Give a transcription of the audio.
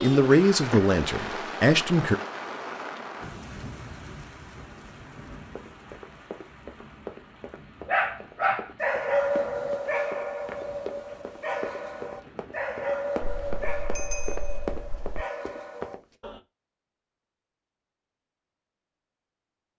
In the rays of the lantern, Ashton Kirk...